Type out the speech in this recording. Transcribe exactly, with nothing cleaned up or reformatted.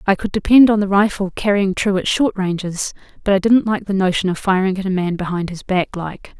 I could depend on the rifle carrying true at short ranges, but I didn't like the notion of firing at a man behind his back like.